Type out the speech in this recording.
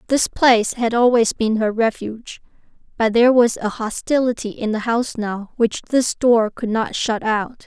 This place had always been her refuge, but there was a hostility in the house now which this door could not shut out.